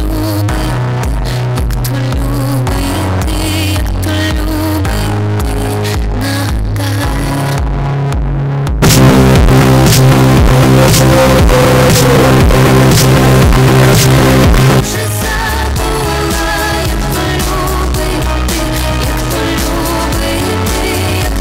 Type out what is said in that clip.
(no speech)